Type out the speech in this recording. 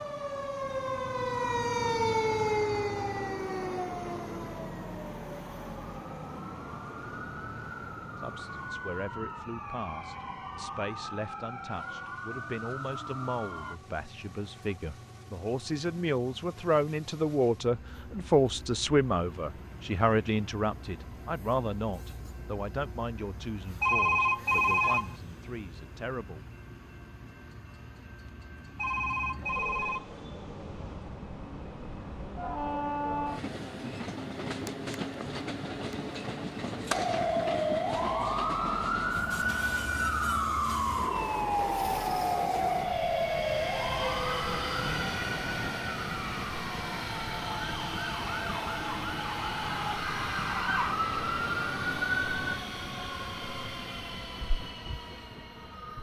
Substance wherever it flew past, space left untouched, would have been almost a mould of Bathsheba's figure. The horses and mules were thrown into the water and forced to swim over. She hurriedly interrupted. "I'd rather not, though I don't mind your 2s and 4s, but your 1s and 3s are terrible."